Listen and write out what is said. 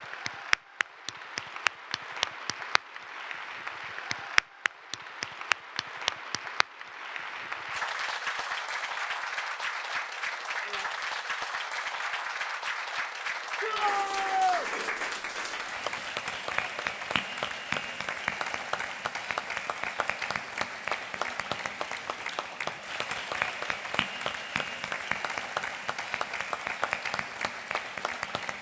(no speech)